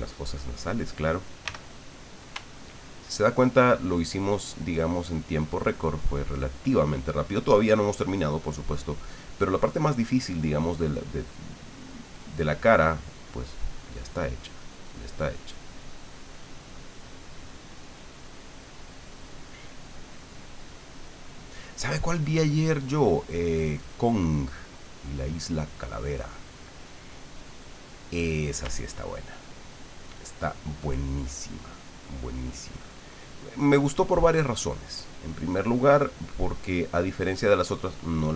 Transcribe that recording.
las fosas nasales, claro. Si se da cuenta, lo hicimos, digamos, en tiempo récord, fue relativamente rápido. Todavía no hemos terminado, por supuesto, pero la parte más difícil, digamos, de la cara, pues ya está hecha, ya está hecha. ¿Sabe cuál vi ayer yo? Kong y la Isla Calavera. Esa sí está buena. Está buenísima, buenísima. Me gustó por varias razones. En primer lugar, porque a diferencia de las otras, no